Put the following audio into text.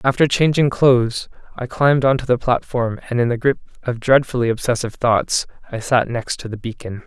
After changing clothes, I climbed onto the platform, and in the grip of dreadfully obsessive thoughts, I sat next to the beacon.